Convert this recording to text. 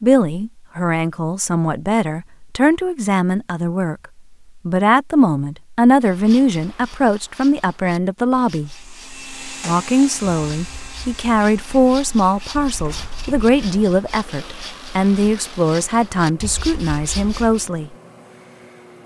Billy, her ankle somewhat better, turned to examine other work. But at the moment, another Venusian approached from the upper end of the lobby. Walking slowly, he carried 4 small parcels with a great deal of effort, and the explorers had time to scrutinize him closely.